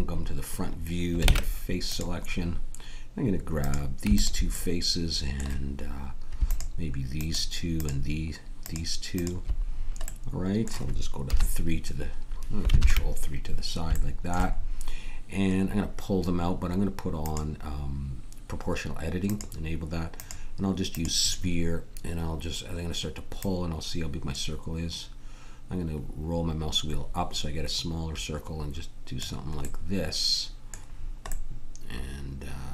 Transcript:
Come to the front view and face selection. I'm going to grab these two faces and maybe these two and these two. All right, I'll just go to 3 to the Control 3 to the side like that, and I'm going to pull them out, but I'm going to put on proportional editing, enable that, and I'll just use sphere, and I'm going to start to pull, and I'll see how big my circle is. I'm going to roll my mouse wheel up so I get a smaller circle and just do something like this, and